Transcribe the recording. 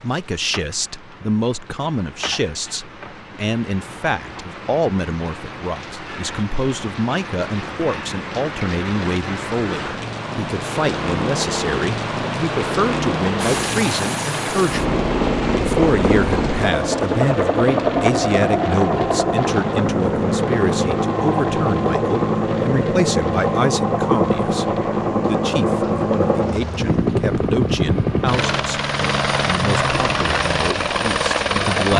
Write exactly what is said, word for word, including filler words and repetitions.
Mica schist, the most common of schists, and in fact of all metamorphic rocks, is composed of mica and quartz in alternating wavy foliage. He could fight when necessary. He preferred to win by treason and perjury. Before a year had passed, a band of great Asiatic nobles entered into a conspiracy to overturn Michael and replace him by Isaac Comnenus, the chief of one of the ancient Cappadocian houses, and the most popular noble of the East.